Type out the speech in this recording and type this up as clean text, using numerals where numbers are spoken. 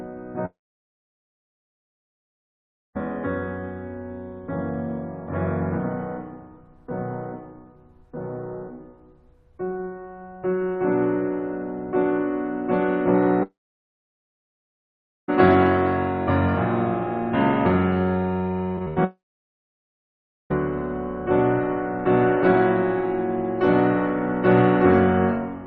(no speech)